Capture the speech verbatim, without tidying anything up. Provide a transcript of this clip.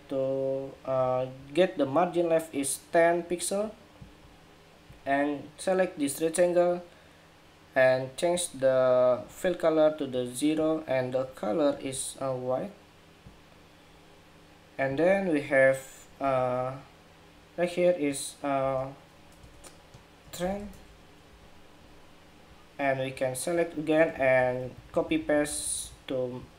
to uh, get the margin left is ten pixel, and select this rectangle and change the fill color to the zero, and the color is uh, white. And then we have uh, right here is uh, trend, and we can select again and copy paste to